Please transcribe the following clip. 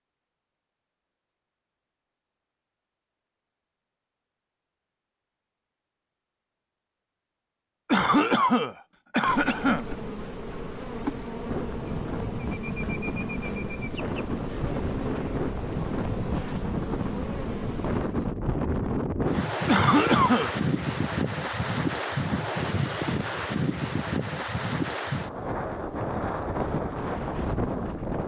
(no speech)